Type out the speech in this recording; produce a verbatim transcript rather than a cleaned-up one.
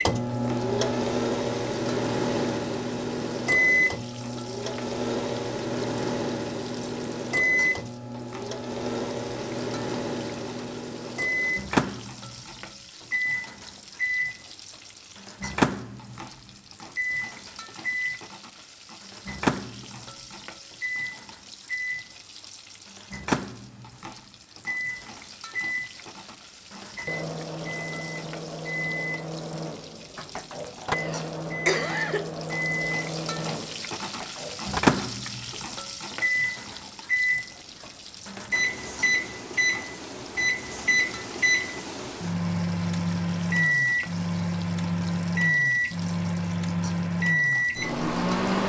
(no speech)